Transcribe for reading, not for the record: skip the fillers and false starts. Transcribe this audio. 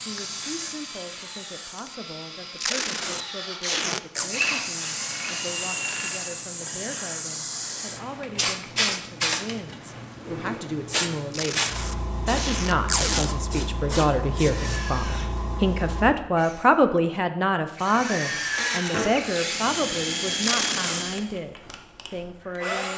He was too simple to think it possible that the purpose that Silverbird had declared to him as they walked together from the bear garden had already been thrown to the winds. "You'll have to do it sooner or later." That was not a pleasant speech for a daughter to hear from her father. King Cophetua probably had not a father, and the beggar probably was not high-minded. Thing for a young